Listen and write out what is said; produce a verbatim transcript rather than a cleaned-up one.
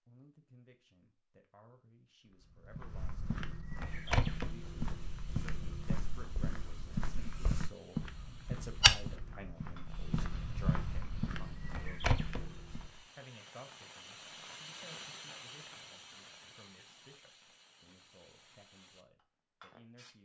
only the conviction that already she was forever lost to him, a certain desperate recklessness in his soul had supplied the final impulse to drive him on heroic course. Having exhausted these, he decided to seek additional answers from Miss Bishop in the soul of Captain Blood, that in their future